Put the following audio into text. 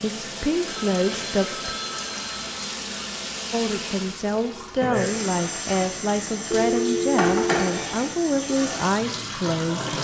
His pink nose stopped, folded themselves down like slices of bread and jam, and Uncle Wibblew's eyes closed.